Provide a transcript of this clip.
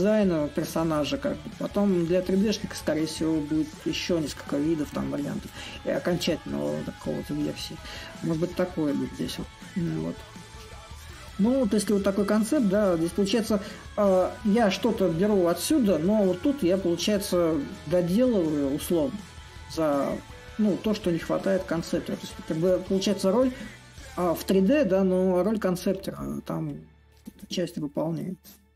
дизайна персонажа, как бы. Потом для 3D-шника, скорее всего, будет еще несколько видов, там, вариантов и окончательного такого-то версии. Может быть, такое будет здесь вот. Вот. Ну, вот если вот такой концепт, да, здесь получается, я что-то беру отсюда, но вот тут я, получается, доделываю условно за, ну, то, что не хватает концептора. То есть, как бы, получается, роль в 3D, да, но роль концептора там часть выполняет.